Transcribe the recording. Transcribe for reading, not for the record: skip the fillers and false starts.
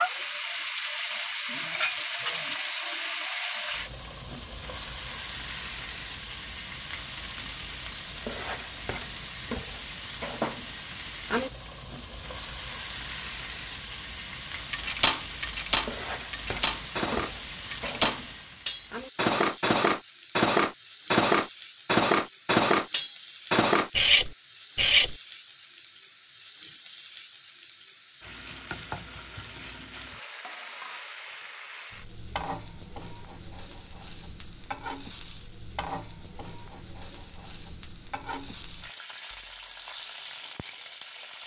(no speech)